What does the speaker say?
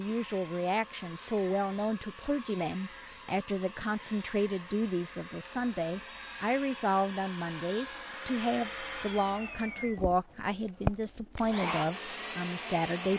usual reaction so well known to clergymen after the concentrated duties of the Sunday, I resolved on Monday to have the long country walk I had been disappointed of on the Saturday